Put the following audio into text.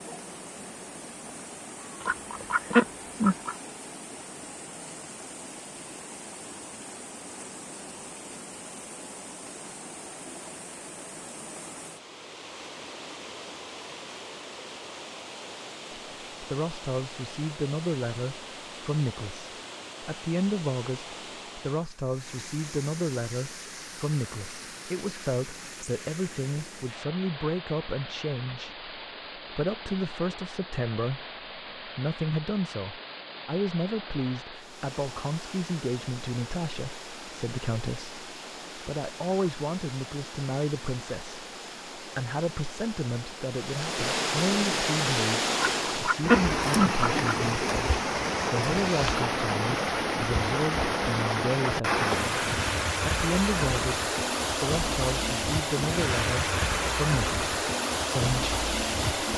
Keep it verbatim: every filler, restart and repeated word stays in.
The Rostovs received another letter from Nicholas. At the end of August, the Rostovs received another letter from Nicholas. It was felt that everything would suddenly break up and change, but up to the first of September, nothing had done so. "I was never pleased at Bolkonsky's engagement to Natasha," said the Countess, "but I always wanted Nicholas to marry the Princess, and had a presentiment that it would happen. Only three days preceding the complications in the state, the whole Rostov family was absorbed in various activities. At the end of August, the Rostovs received another letter from Nicholas. French